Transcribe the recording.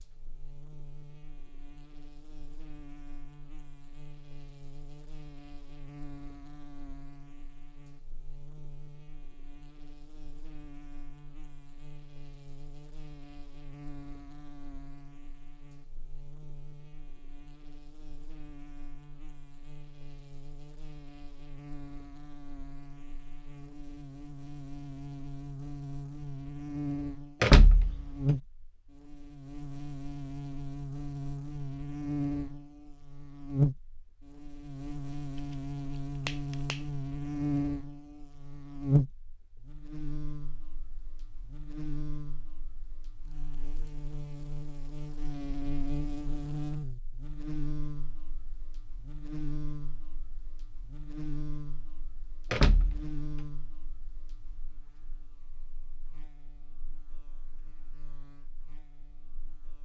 (no speech)